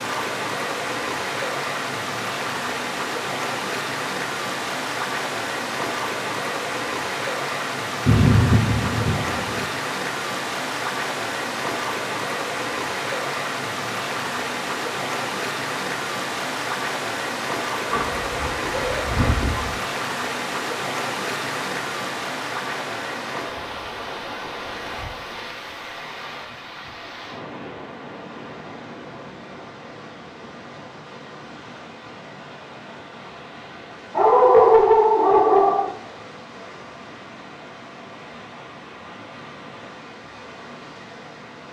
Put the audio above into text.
(no speech)